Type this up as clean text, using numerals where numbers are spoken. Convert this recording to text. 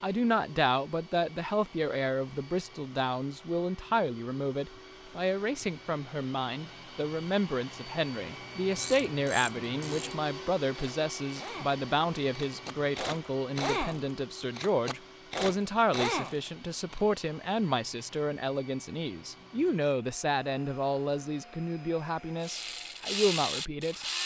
I do not doubt but that the healthier air of the Bristol Downs will entirely remove it, by erasing from her mind the remembrance of Henry. The estate near Aberdeen, which my brother possesses by the bounty of his great uncle independent of Sir George, was entirely sufficient to support him and my sister in elegance and ease. You know the sad end of all Leslie's connubial happiness. I will not repeat it.